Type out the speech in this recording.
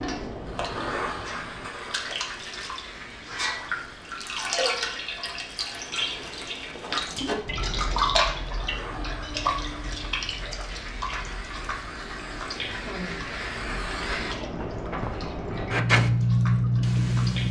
(no speech)